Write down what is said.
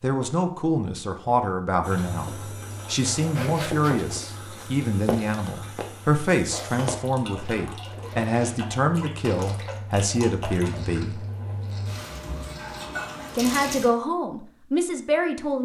There was no coolness or hauteur about her now. She seemed more furious, even than the animal. Her face transformed with hate, and as determined to kill as he had appeared to be. Then I had to go home. Mrs. Barry told